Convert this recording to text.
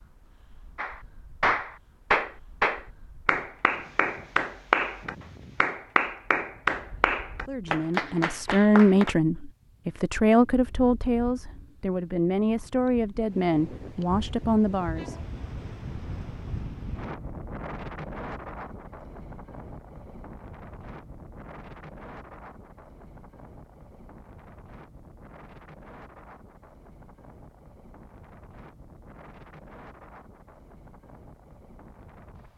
Clergyman and a stern matron. If the trail could have told tales, there would have been many a story of dead men washed up on the bars.